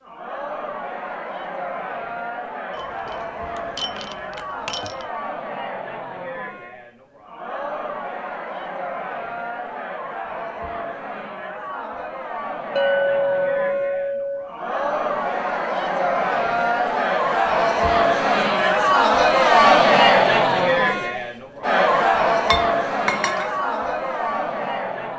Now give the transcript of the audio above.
(no speech)